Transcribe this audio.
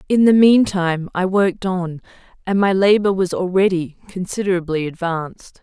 In the meantime, I worked on, and my labor was already considerably advanced.